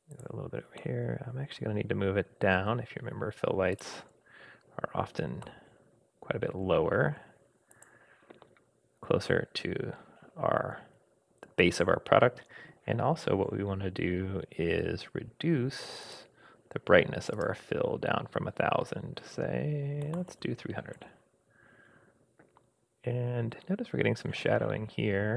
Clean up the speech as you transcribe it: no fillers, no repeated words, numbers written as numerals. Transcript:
A little bit over here. I'm actually going to need to move it down. If you remember, fill lights are often quite a bit lower, closer to the base of our product. And also what we want to do is reduce the brightness of our fill down from 1000 to say, let's do 300. And notice we're getting some shadowing here.